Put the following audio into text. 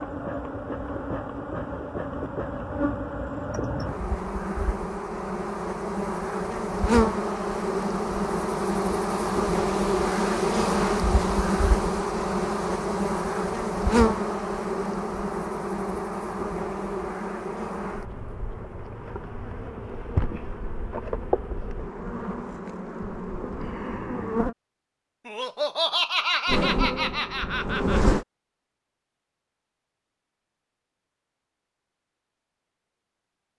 (no speech)